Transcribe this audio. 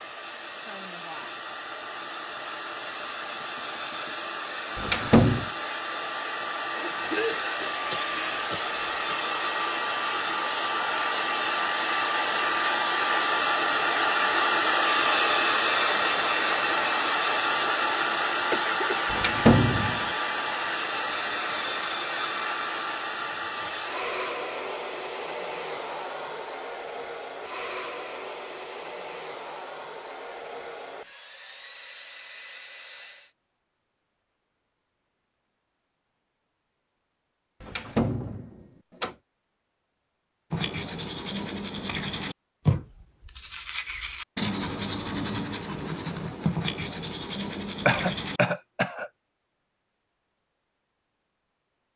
showing you why.